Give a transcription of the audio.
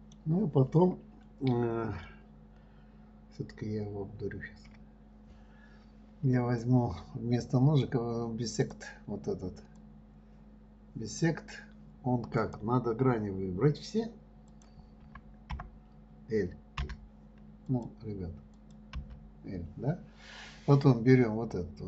Ну, а потом все-таки я его обдурю сейчас. Я возьму вместо ножика бисект, вот этот бисект. Он как? Надо грани выбрать все. L. Ну, ребят, L, да? Потом берем вот этот